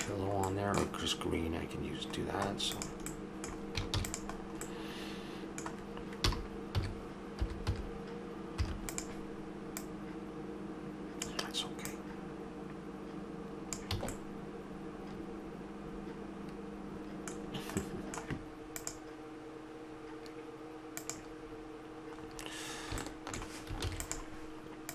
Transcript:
yellow on there, or just green. I can do that. So. That's okay.